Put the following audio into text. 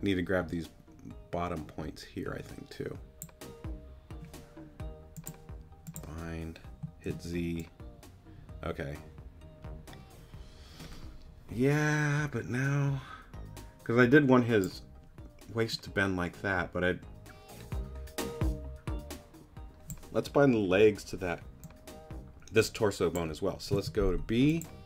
need to grab these bottom points here, I think, too. Bind, hit Z. Okay. Yeah, but now... Because I did want his waist to bend like that, but let's bind the legs to that, this torso bone as well. So let's go to B,